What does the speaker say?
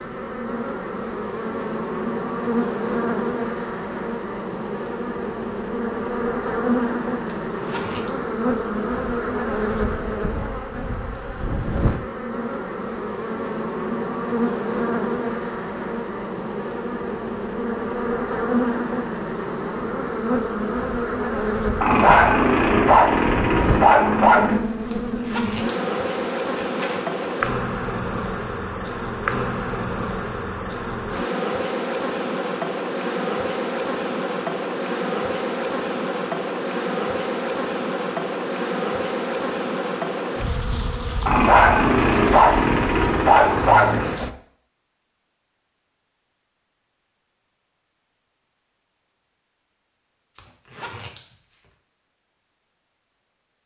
(no speech)